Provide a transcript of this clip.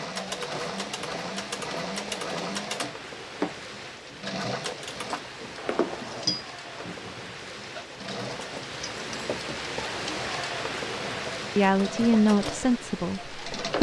Reality and not sensible.